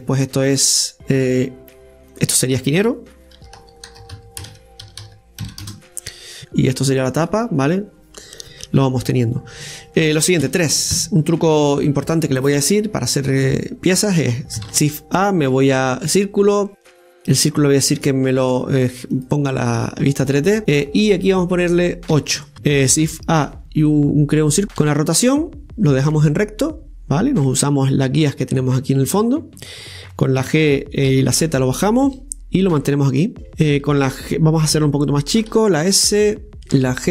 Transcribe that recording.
Pues esto es... esto sería esquinero. Y esto sería la tapa, ¿vale? Lo vamos teniendo. Lo siguiente, 3. Un truco importante que le voy a decir para hacer piezas es Shift A, me voy a círculo. El círculo le voy a decir que me lo ponga la vista 3D. Y aquí vamos a ponerle 8. Shift A y creo un círculo con la rotación. Lo dejamos en recto, ¿vale? Nos usamos las guías que tenemos aquí en el fondo. Con la G y la Z lo bajamos y lo mantenemos aquí. Con la G vamos a hacerlo un poquito más chico. La S, la G.